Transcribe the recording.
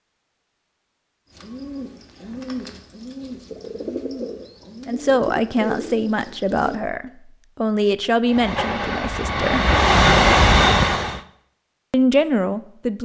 And so I cannot say much about her, only it shall be mentioned to my sister. In general, the